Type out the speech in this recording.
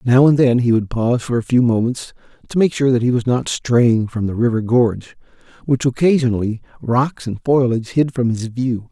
Now and then he would pause for a few moments to make sure that he was not straying from the river gorge, which occasionally rocks and foliage hid from his view.